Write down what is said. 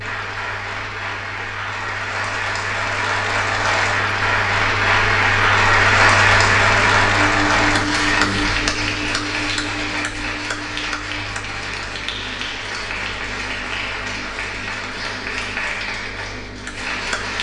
(no speech)